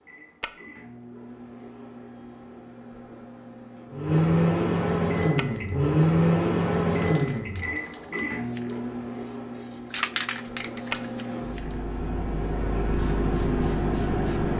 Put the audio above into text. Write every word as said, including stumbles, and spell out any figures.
(no speech)